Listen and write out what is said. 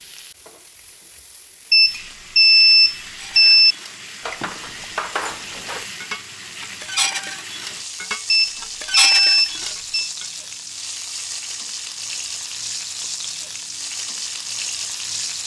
(no speech)